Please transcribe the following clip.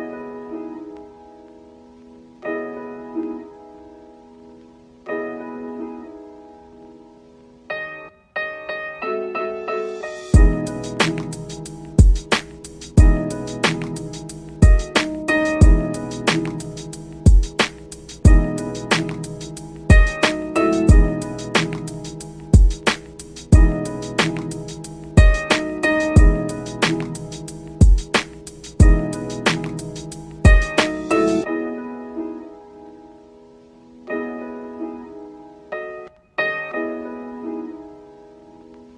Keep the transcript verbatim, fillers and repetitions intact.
(no speech)